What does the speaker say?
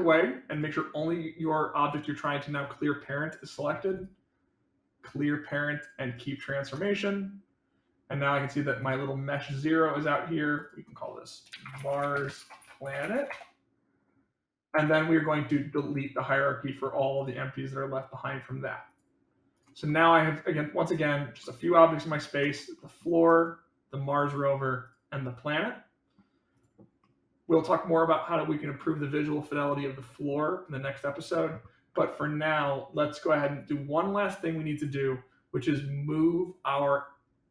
away and make sure only your object you're trying to now clear parent is selected. Clear parent and keep transformation. And now I can see that my little mesh 0 is out here. We can call this Mars planet. And then we're going to delete the hierarchy for all of the empties that are left behind from that. So now I have, once again, just a few objects in my space, the floor, the Mars rover, and the planet. We'll talk more about how we can improve the visual fidelity of the floor in the next episode. But for now, let's go ahead and do one last thing we need to do, which is move our